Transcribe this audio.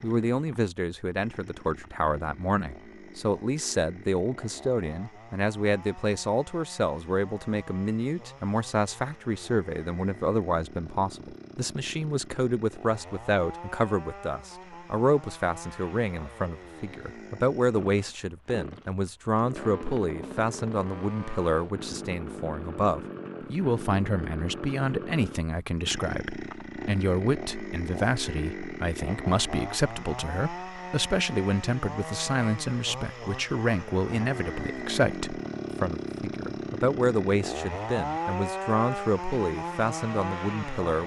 We were the only visitors who had entered the torture tower that morning, so at least said the old custodian, and as we had the place all to ourselves, were able to make a minute and more satisfactory survey than would have otherwise been possible. This machine was coated with rust without and covered with dust. A rope was fastened to a ring in the front of the figure, about where the waist should have been, and was drawn through a pulley fastened on the wooden pillar which sustained the flooring above. You will find her manners beyond anything I can describe, and your wit and vivacity, I think, must be acceptable to her, especially when tempered with the silence and respect which her rank will inevitably excite. Front of the figure, about where the waist should have been, and was drawn through a pulley fastened on the wooden pillar